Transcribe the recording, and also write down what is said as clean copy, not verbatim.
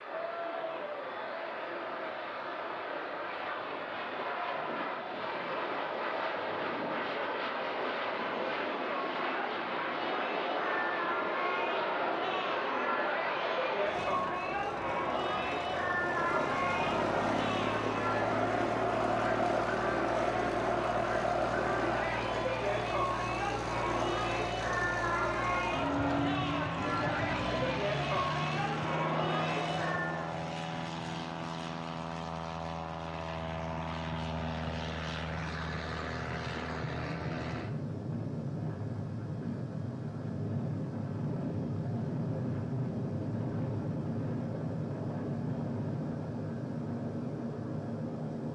(no speech)